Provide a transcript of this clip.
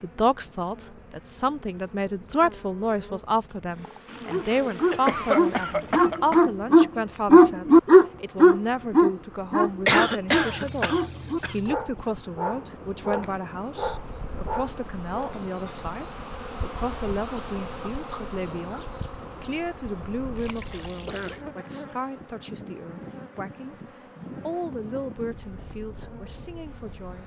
The dogs thought that something that made a dreadful noise was after them, and they ran faster than ever. After lunch, Grandfather said, "It will never do to go home without any fish at all." He looked across the road, which ran by the house, across the canal on the other side, across the level green field that lay beyond, clear to the blue rim of the world, where the sky touches the earth, quacking. All the little birds in the fields were singing for joy.